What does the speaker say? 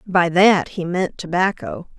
By that he meant tobacco.